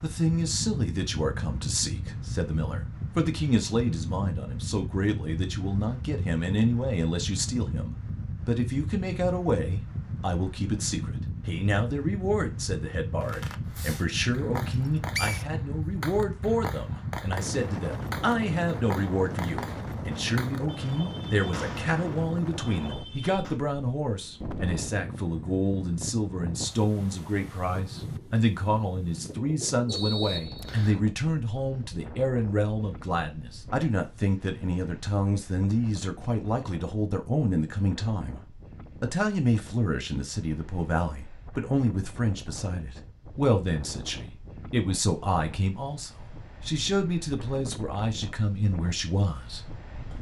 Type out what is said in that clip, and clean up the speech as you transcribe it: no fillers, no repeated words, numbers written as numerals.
"The thing is silly that you are come to seek," said the miller, "for the king has laid his mind on him so greatly that you will not get him in any way unless you steal him. But if you can make out a way, I will keep it secret." "Pay now their reward," said the head bard. "And for sure, O king, I had no reward for them. And I said to them, I have no reward for you. And surely, O king, there was a caterwauling between them. He got the brown horse, and his sack full of gold and silver and stones of great price. And then Conall and his 3 sons went away, and they returned home to the Erin realm of gladness. I do not think that any other tongues than these are quite likely to hold their own in the coming time. Italian may flourish in the city of the Po Valley, but only with French beside it." "Well then," said she, "it was so I came also. She showed me to the place where I should come in where she was.